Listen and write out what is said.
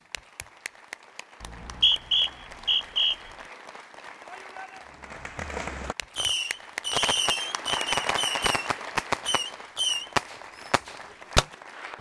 (no speech)